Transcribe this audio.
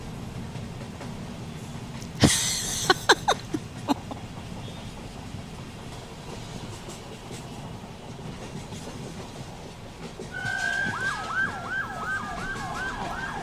(no speech)